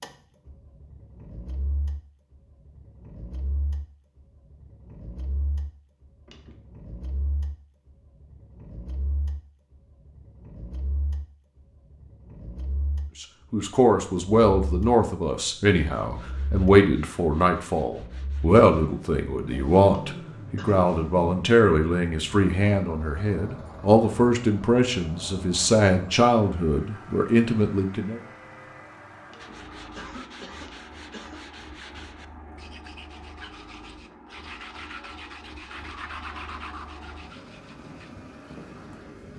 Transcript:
Whose course was well to the north of us, anyhow, and waited for nightfall. "Well, little thing, what do you want?" he growled involuntarily, laying his free hand on her head. All the first impressions of his sad childhood were intimately connected.